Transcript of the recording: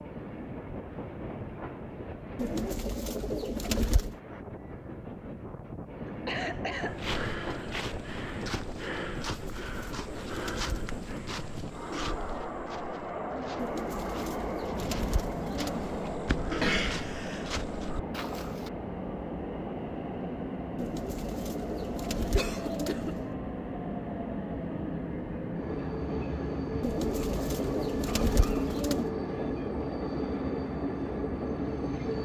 (no speech)